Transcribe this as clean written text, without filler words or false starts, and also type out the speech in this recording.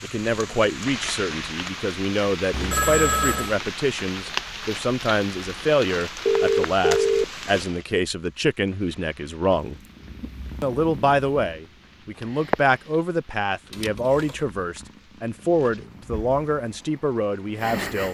It can never quite reach certainty because we know that in spite of frequent repetitions, there sometimes is a failure at the last, as in the case of the chicken whose neck is wrung. A little by the way, we can look back over the path we have already traversed and forward to the longer and steeper road we have still